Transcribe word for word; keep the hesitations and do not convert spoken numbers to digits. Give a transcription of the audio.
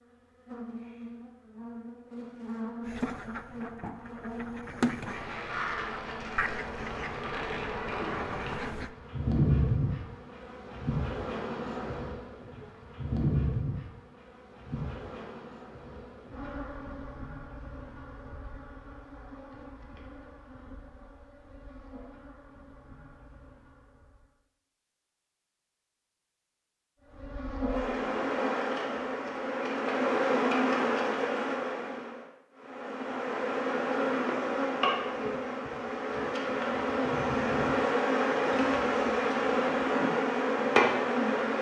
(no speech)